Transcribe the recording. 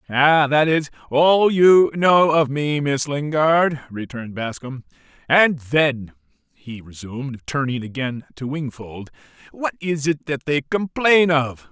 "Ah, that is all you know of me, Miss Lingard," returned Bascom. "And then," he resumed, turning again to Wingfold, "what is it that they complain of?